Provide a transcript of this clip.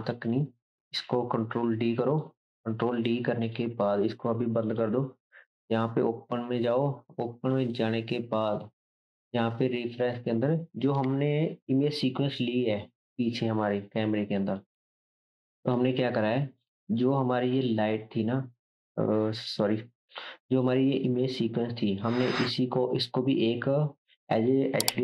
तक नहीं, इसको कंट्रोल डी करो। कंट्रोल डी करने के बाद इसको अभी बंद कर दो। यहाँ पे ओपन में जाओ। ओपन में जाने के बाद यहाँ पे रिफ्रेश के अंदर जो हमने इमेज सीक्वेंस ली है पीछे हमारे कैमरे के अंदर, तो हमने क्या करा है, जो हमारी ये लाइट थी ना, जो हमारी ये इमेज सीक्वेंस थी, हमने इसको भी एक एज ए